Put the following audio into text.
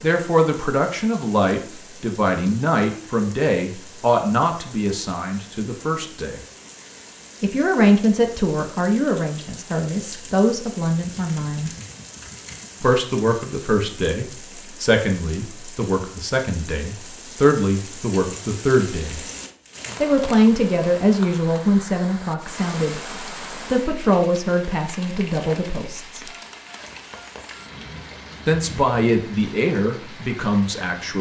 Therefore, the production of light dividing night from day ought not to be assigned to the first day. If your arrangements at Tours are your arrangements, Hermes, those of London are mine. First, the work of the first day. Secondly, the work of the second day. Thirdly, the work of the third day. They were playing together as usual when 7 o'clock sounded. The patrol was heard passing to double the posts. Thence by it the air becomes actual